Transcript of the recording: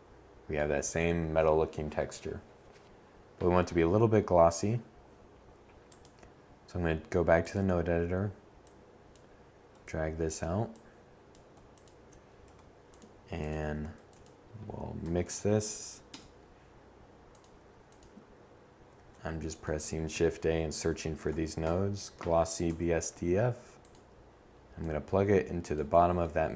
We have that same metal looking texture. But we want it to be a little bit glossy. So I'm going to go back to the node editor, drag this out, and we'll mix this. I'm just pressing Shift A and searching for these nodes, glossy BSDF. I'm going to plug it into the bottom of that